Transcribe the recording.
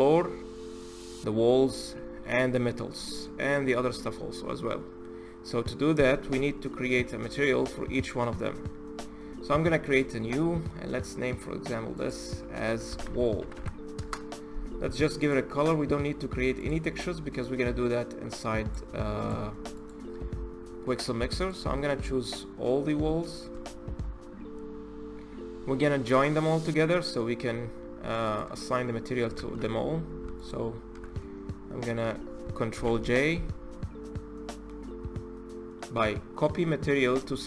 floor, the walls, and the metals, and the other stuff also as well. So to do that, we need to create a material for each one of them. So I'm gonna create a new, and let's name, for example, this as wall. Let's just give it a color. We don't need to create any textures because we're gonna do that inside Quixel Mixer. So I'm gonna choose all the walls. We're gonna join them all together so we can assign the material to them all. So I'm gonna Control J. By copy material to